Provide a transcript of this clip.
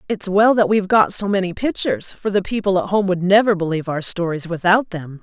It's well that we've got so many pictures, for the people at home would never believe our stories without them.